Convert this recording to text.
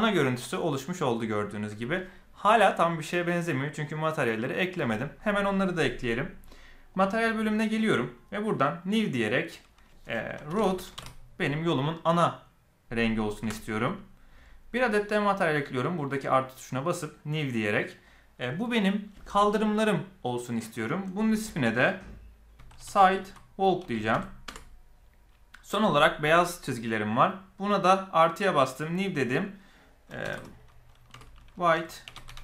görüntüsü oluşmuş oldu gördüğünüz gibi. Hala tam bir şeye benzemiyor çünkü materyalleri eklemedim. Hemen onları da ekleyelim. Materyal bölümüne geliyorum ve buradan new diyerek root benim yolumun ana rengi olsun istiyorum. Bir adet de materyal ekliyorum. Buradaki artı tuşuna basıp new diyerek bu benim kaldırımlarım olsun istiyorum. Bunun ismine de sidewalk diyeceğim. Son olarak beyaz çizgilerim var. Buna da artıya bastım, new dedim. White